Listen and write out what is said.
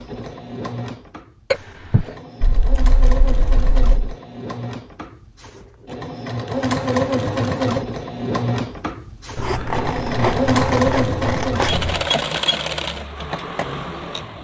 (no speech)